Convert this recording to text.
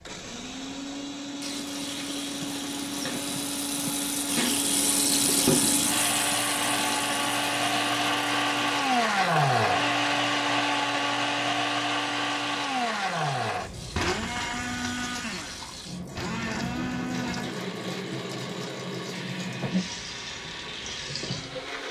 (no speech)